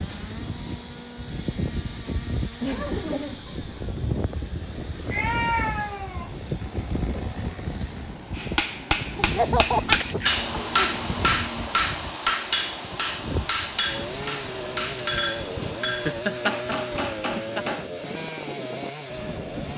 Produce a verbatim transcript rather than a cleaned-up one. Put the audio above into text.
(no speech)